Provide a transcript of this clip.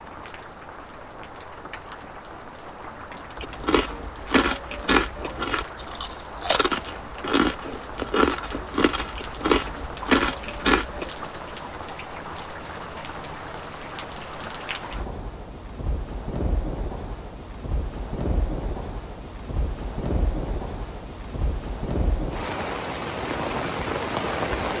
(no speech)